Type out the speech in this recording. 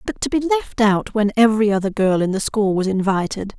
but to be left out when every other girl in the school was invited